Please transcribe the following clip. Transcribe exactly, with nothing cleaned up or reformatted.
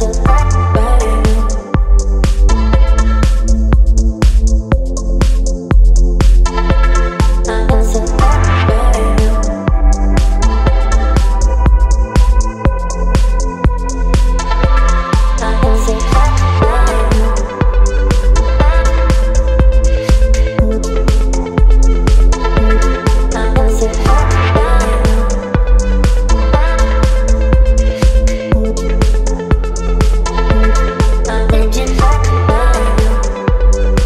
(no speech)